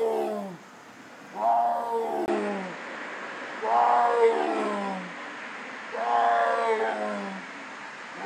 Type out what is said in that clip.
(no speech)